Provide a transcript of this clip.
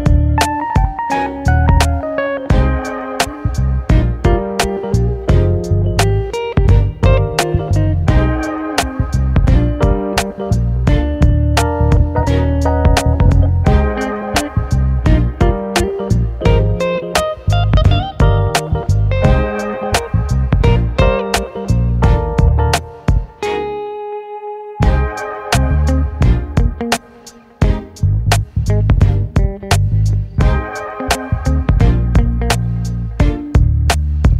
(no speech)